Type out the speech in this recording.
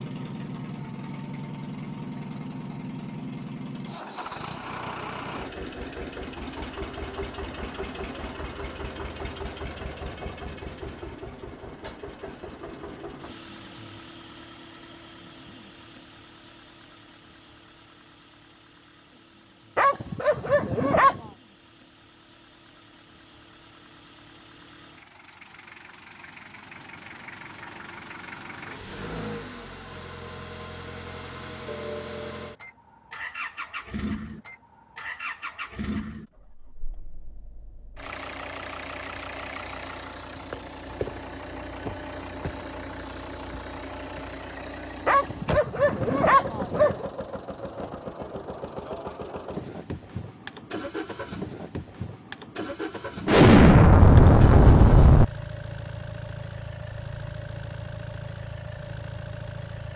(no speech)